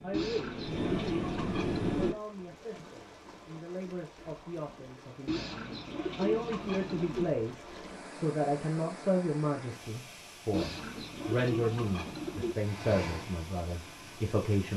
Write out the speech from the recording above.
I will allow me a physical in the labors of the offerings of incense. I only fear to be placed, so that I cannot serve your majesty. For render me the same service, my brother, if occasion